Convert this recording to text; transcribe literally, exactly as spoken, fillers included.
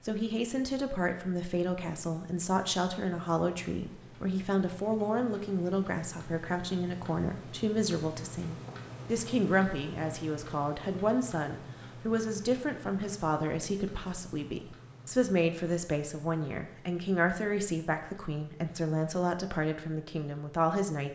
So he hastened to depart from the fatal castle and sought shelter in a hollow tree, where he found a forlorn-looking little grasshopper crouching in a corner, too miserable to sing. This King Grumpy, as he was called, had one son, who was as different from his father as he could possibly be. This was made for the space of one year, and King Arthur received back the queen, and Sir Launcelot departed from the kingdom with all his knights